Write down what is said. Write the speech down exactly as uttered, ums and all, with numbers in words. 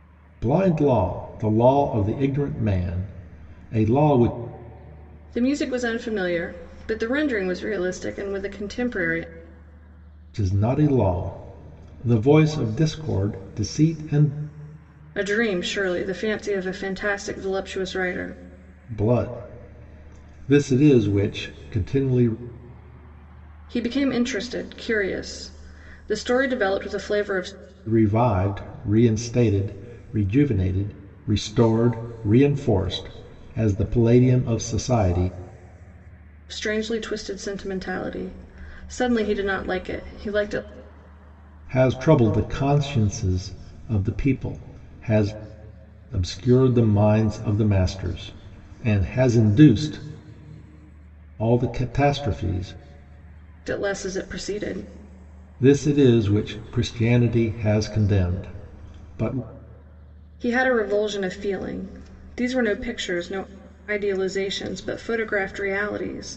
Blind law, the law of the ignorant man, a law which... The music was unfamiliar, but the rendering was realistic and with a contemporary... is not a law, the voice of discord, deceit, and... A dream, surely, the fancy of a fantastic, voluptuous writer. Blood. This it is which, continually... He became interested, curious. The story developed with a flavor of... Revived, reinstated, rejuvenated, restored, reinforced, as the palladium of society. Strangely twisted sentimentality. Suddenly he did not like it. He liked it. Has troubled the consciences of the people, has obscured the minds of the masters, and has induced all the catastrophes. It less as it proceeded. This it is which Christianity has condemned. But he had a revulsion of feeling. These were no pictures, no idealizations, but photographed realities.